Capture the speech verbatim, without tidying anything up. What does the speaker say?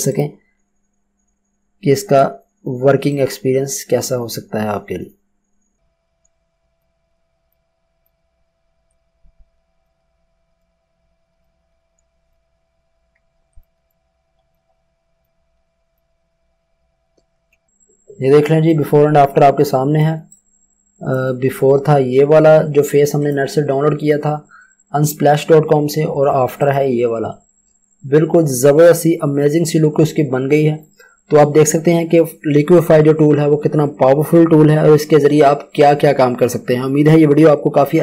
सकें कि इसका वर्किंग एक्सपीरियंस कैसा हो सकता है आपके लिए। ये देख लें जी, बिफोर एंड आफ्टर आपके सामने है। बिफोर uh, था ये वाला जो फेस हमने नेट से डाउनलोड किया था अनस्प्लैश डॉट कॉम से, और आफ्टर है ये वाला। बिल्कुल ज़बरदस्त सी अमेजिंग सी लुक उसकी बन गई है। तो आप देख सकते हैं कि लिक्विफाई जो टूल है वो कितना पावरफुल टूल है और इसके ज़रिए आप क्या क्या काम कर सकते हैं। उम्मीद है ये वीडियो आपको काफ़ी